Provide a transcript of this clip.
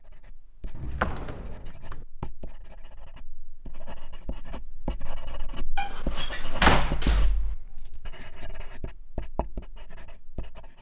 (no speech)